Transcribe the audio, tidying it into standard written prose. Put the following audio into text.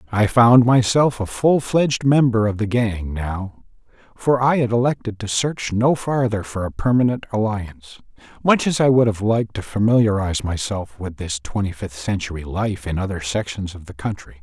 I found myself a full-fledged member of the gang now, for I had elected to search no farther for a permanent alliance. Much as I would have liked to familiarize myself with this 25th century life in other sections of the country,